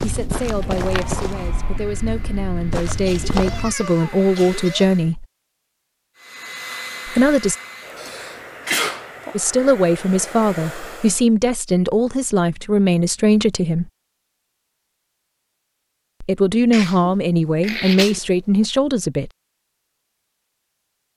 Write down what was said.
He set sail by way of Suez, but there was no canal in those days to make possible an all-water journey. Another was still away from his father, who seemed destined all his life to remain a stranger to him. It will do no harm anyway, and may straighten his shoulders a bit.